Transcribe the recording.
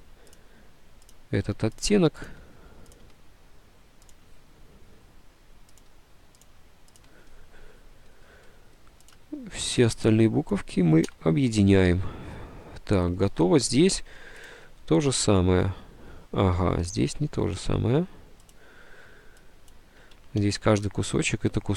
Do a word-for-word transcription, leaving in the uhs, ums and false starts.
этот оттенок. Все остальные буковки мы объединяем. Так, готово. Здесь то же самое. Ага, здесь не то же самое. Здесь каждый кусочек это кусочек.